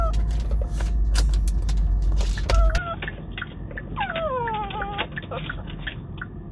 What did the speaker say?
(no speech)